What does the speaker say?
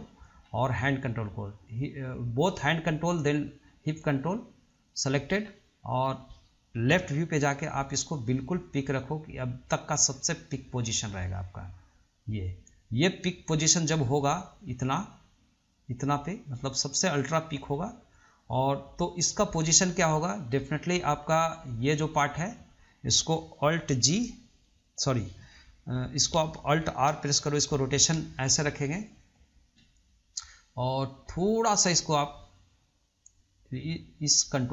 or hand control core. Both hand control then hip control selected, और left view पे जाके आप इसको बिल्कुल पिक रखो कि अब तक का सबसे पिक पोजीशन रहेगा आपका। ये पिक पोजीशन जब होगा इतना पे मतलब सबसे अल्ट्रा पिक होगा, और तो इसका पोजीशन क्या होगा, डेफिनेटली आपका ये जो पार्ट है इसको इसको आप Alt R प्रेस करो, इसको रोटेशन ऐसे रखेंगे और थोड़ा सा इसको आप इस कंट्रोल